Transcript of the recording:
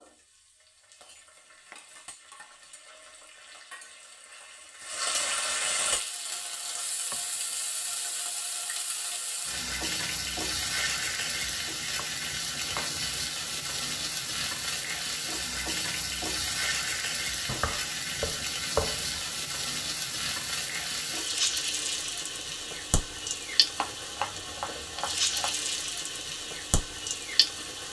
(no speech)